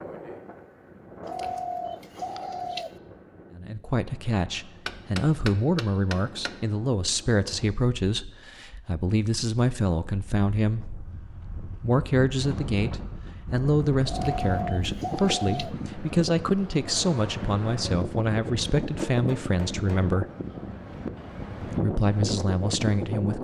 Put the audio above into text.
And quite a catch, and of whom Mortimer remarks, in the lowest spirits as he approaches, "I believe this is my fellow, confound him." More carriages at the gate, and lo the rest of the characters. Firstly, because I couldn't take so much upon myself when I have respected family friends to remember, replied Mrs. Lamel, staring at him with